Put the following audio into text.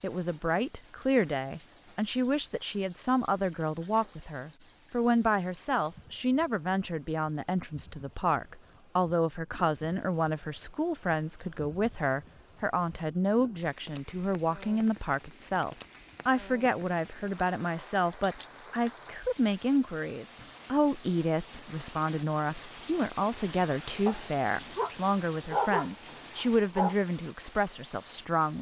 It was a bright, clear day, and she wished that she had some other girl to walk with her, for when by herself she never ventured beyond the entrance to the park, although if her cousin or one of her school friends could go with her, her aunt had no objection to her walking in the park itself. "I forget what I have heard about it myself, but I could make inquiries." "Oh, Edith," responded Nora, "you are altogether too fair." Longer with her friends, she would have been driven to express herself strongly.